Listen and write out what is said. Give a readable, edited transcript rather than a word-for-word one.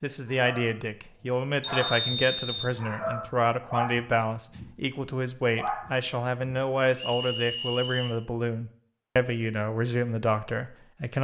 This is the idea, Dick. You'll admit that if I can get to the prisoner and throw out a quantity of ballast equal to his weight, I shall have in no wise alter the equilibrium of the balloon. Ever, you know, resumed the doctor. I cannot